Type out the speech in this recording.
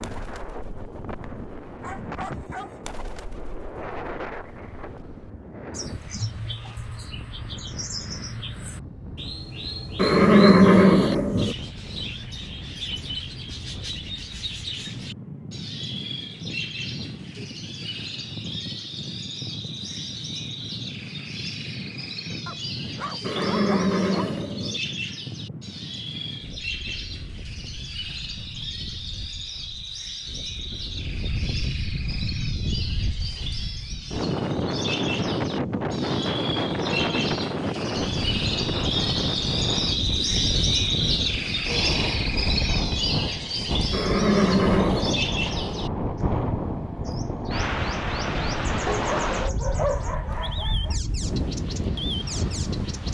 (no speech)